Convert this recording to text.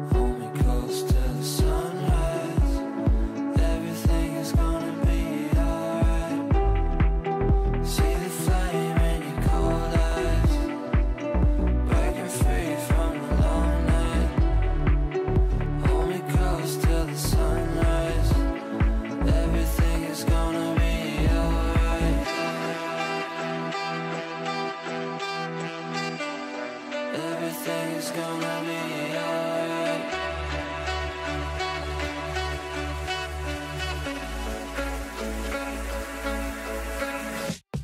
Hold me close till the sunrise. Everything is gonna be alright. See the flame in your cold eyes, breaking free from the long night. Hold me close till the sunrise. Everything is gonna be alright. Everything is gonna be alright.